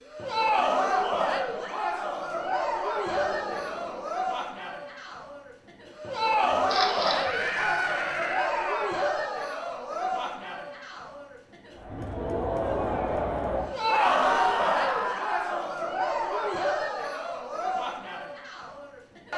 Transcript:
(no speech)